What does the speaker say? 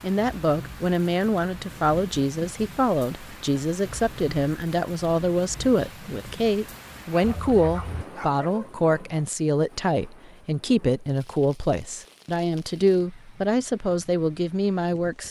In that book, when a man wanted to follow Jesus, he followed. Jesus accepted him, and that was all there was to it. With Kate, when cool, bottle, cork, and seal it tight, and keep it in a cool place. I am to do, but I suppose they will give me my work